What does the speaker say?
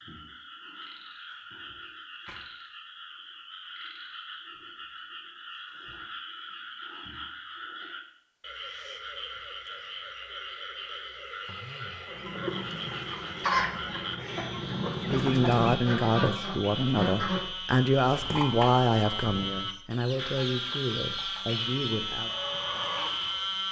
Between God and Goddess to one another. And you ask me why I have come here, and I will tell you truly, as you would have.